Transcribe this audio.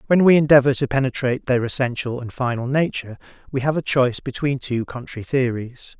When we endeavour to penetrate their essential and final nature, we have a choice between two contrary theories.